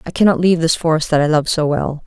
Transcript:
I cannot leave this forest that I love so well.